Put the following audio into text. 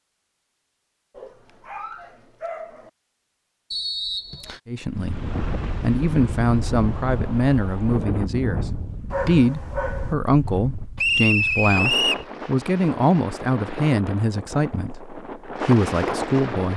Patiently, and even found some private manner of moving his ears. Indeed, her uncle, James Blount, was getting almost out of hand in his excitement. He was like a schoolboy.